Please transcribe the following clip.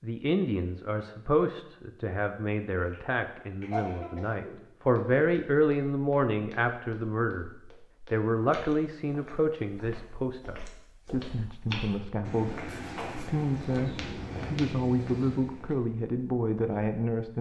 The Indians are supposed to have made their attack in the middle of the night, for very early in the morning after the murder, they were luckily seen approaching this post-up. Just snatched him from the scaffold. Tell me, sir, he was always the little curly-headed boy that I had nursed